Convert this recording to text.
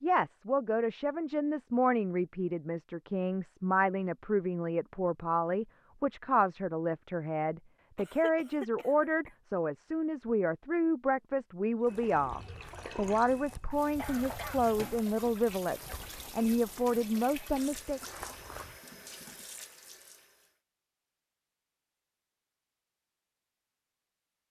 "Yes, we'll go to Scheveningen this morning," repeated Mr. King, smiling approvingly at poor Polly, which caused her to lift her head. "The carriages are ordered, so as soon as we are through breakfast we will be off." The water was pouring from his clothes in little rivulets, and he afforded most unmistakable